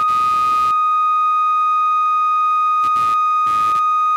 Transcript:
(no speech)